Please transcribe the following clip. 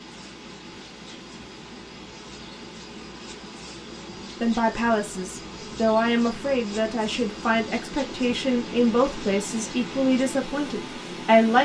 than by palaces, though I am afraid that I should find expectation in both places equally disappointed, and